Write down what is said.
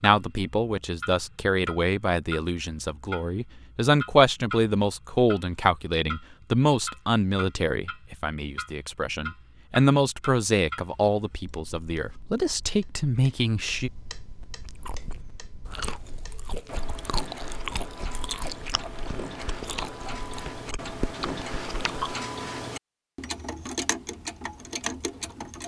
Now the people, which is thus carried away by the illusions of glory, is unquestionably the most cold and calculating, the most unmilitary, if I may use the expression, and the most prosaic of all the peoples of the earth. Let us take to making